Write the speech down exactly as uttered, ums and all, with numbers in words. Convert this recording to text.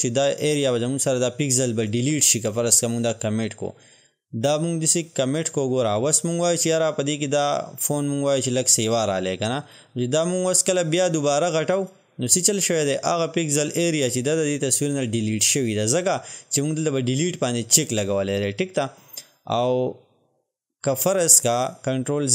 چې دا ایریا به زموږ سره دا پیکسل به ډیلیټ شي که فرض که موږ دا کمیټ کو دا موږ داسې کمیټ کو ګوره اوس موږ وایو چې یاره په دې کې دا فون موږ وایو چې لږ سیوا رالی که نه چې دا موږ اوس کله بیا دوباره غټو نو څه چل شوی دی هغه پیکسل ایریا چې دا د دې تصویر نه ډیلیټ شوي ده ځکه چې موږ دلته به ډیلیټ باندې چیک لګولی دی ټیک ده او که فرض کا کنټرول